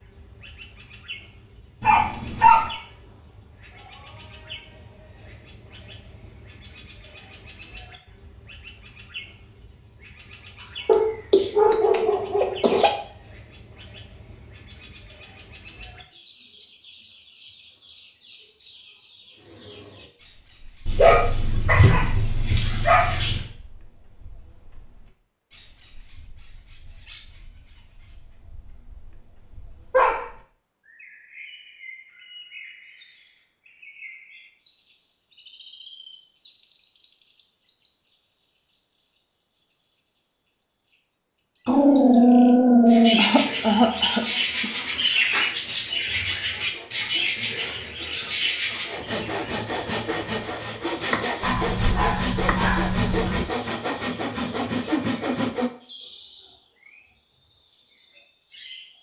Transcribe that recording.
(no speech)